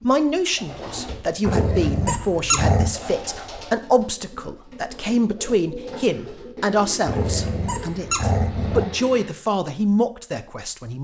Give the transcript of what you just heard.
My notion was that you had been, before she had this fit, an obstacle that came between him and ourselves and it. But Joy the father, he mocked their quest when he